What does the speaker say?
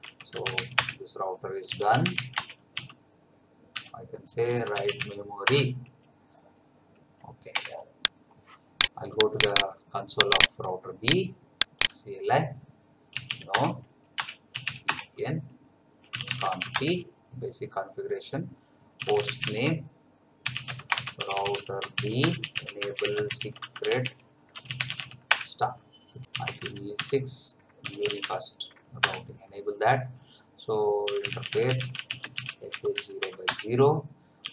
So this router is done. I can say write memory. Okay, I'll go to the console of router B. CLI no en conf basic configuration, host name router B, enable secret star IPv6 unicast routing, enable that. So interface FA0/0,